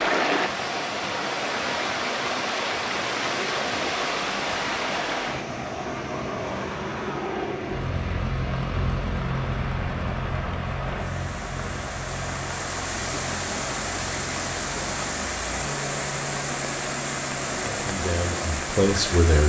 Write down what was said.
Place where there